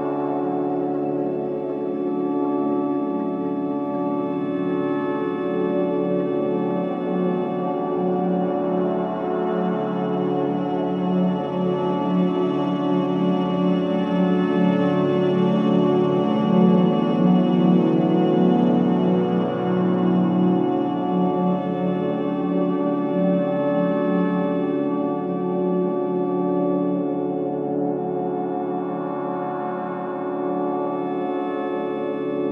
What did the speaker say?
(no speech)